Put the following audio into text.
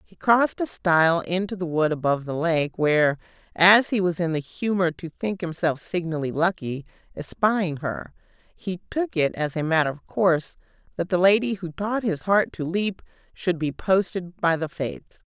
He crossed a stile into the wood above the lake where, as he was in the humor to think himself signally lucky, espying her, he took it as a matter of course that the lady who taught his heart to leap should be posted by the fates.